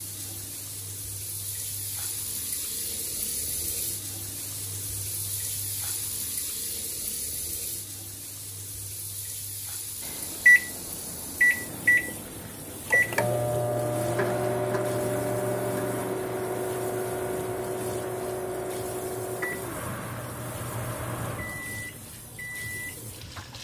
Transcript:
(no speech)